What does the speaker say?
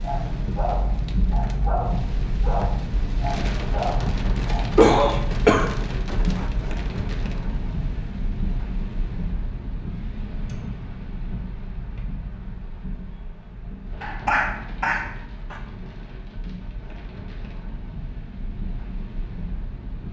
(no speech)